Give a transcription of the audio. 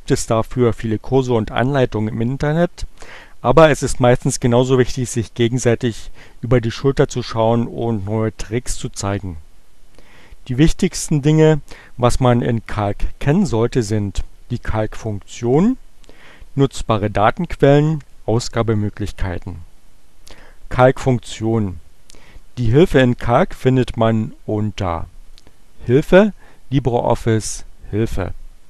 es dafür viele Kurse und Anleitungen im Internet, aber es ist meistens genauso wichtig, sich gegenseitig über die Schulter zu schauen und neue Tricks zu zeigen. Die wichtigsten Dinge, was man in Calc kennen sollte, sind die Calc-Funktion, nutzbare Datenquellen, Ausgabemöglichkeiten. Calc-Funktion. Die Hilfe in Calc findet man unter Hilfe, LibreOffice Hilfe.